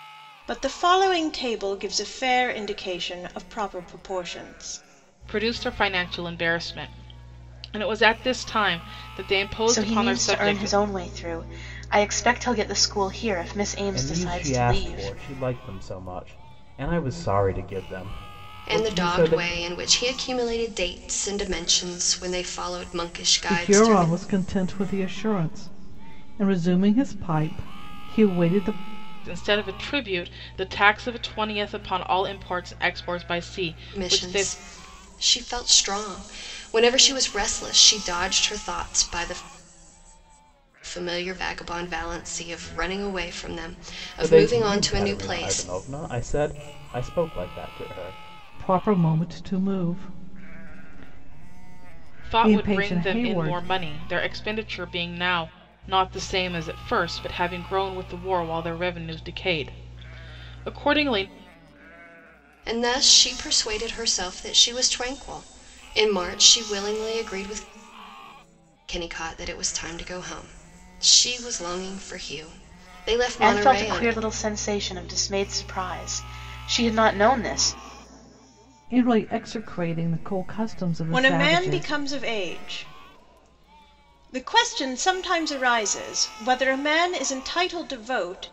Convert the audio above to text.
But the following table gives a fair indication of proper proportions. Produced a financial embarrassment, and it was at this time that they imposed upon their subject. So he means to earn his own way through. I expect he'll get the school here if Miss Ames decides to leave. She liked them so much, and I was sorry to give them. And the dogged way in which he accumulated dates and dimensions when they followed monkish guides. The Huron was content with the assurance, and resuming his pipe, he awaited the... Instead of a tribute, the tax of a 20th upon all imports and exports by sea. Missions. She felt strong. Whenever she was restless, she dodged her thoughts by the familiar vagabond valency of running away from them, of moving on to a new place. I said, I spoke like that to her. Proper moment to move. Thought would bring them in more money, their expenditure being now not the same as at first, but having grown with the war while their revenues decayed. Accordingly, and thus she persuaded herself that she was tranquil. In March, she willingly agreed with Kennicott that it was time to go home. She was longing for Hugh. They left Monterey. Anne felt a queer little sensation of dismayed surprise. She had not known this. Really execrating the cold customs of the savages. When a man becomes of age, the question sometimes arises whether a man is entitled to vote